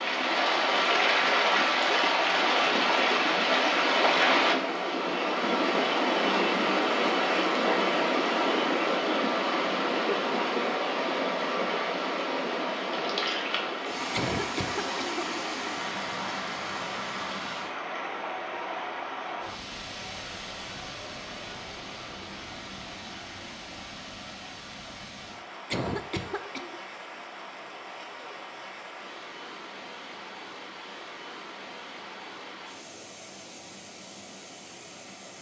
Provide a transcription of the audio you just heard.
(no speech)